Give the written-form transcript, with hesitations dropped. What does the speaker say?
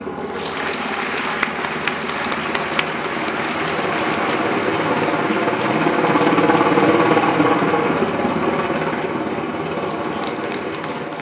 (no speech)